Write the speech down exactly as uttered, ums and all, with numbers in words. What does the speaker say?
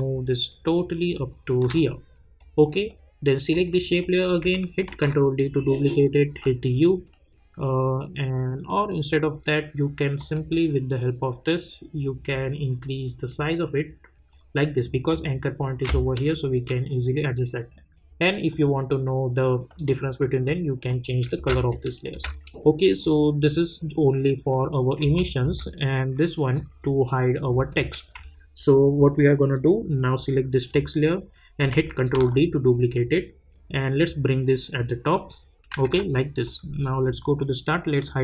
move this totally up to here. Okay, then select the shape layer again, hit control D to duplicate it, hit U, uh, and or instead of that you can simply, with the help of this, you can increase the size of it like this, because anchor point is over here, so we can easily adjust that. And if you want to know the difference between them, you can change the color of these layers. Okay, so this is only for our emissions, and this one to hide our text. So what we are going to do now, select this text layer and hit control D to duplicate it, and let's bring this at the top. Okay, like this. Now let's go to the start, let's hide